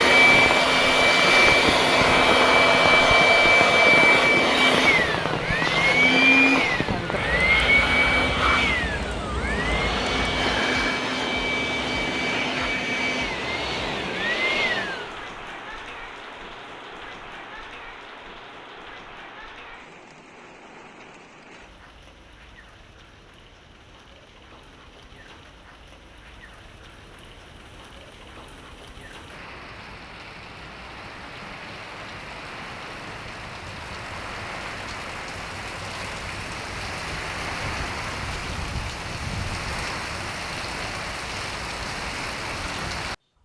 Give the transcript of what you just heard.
(no speech)